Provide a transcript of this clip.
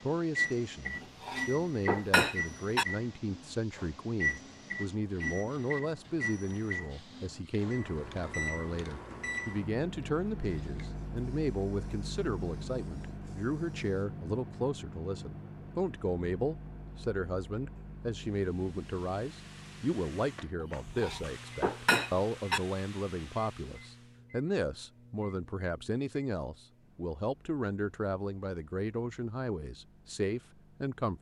Victoria Station, still named after the great 19th century queen, was neither more nor less busy than usual as he came into it half an hour later. He began to turn the pages, and Mabel, with considerable excitement, drew her chair a little closer to listen. "Don't go, Mabel," said her husband, as she made a movement to rise. "You will like to hear about this, I expect." Well, of the land-living populace. And this, more than perhaps anything else, will help to render traveling by the great ocean highways safe and comfortable.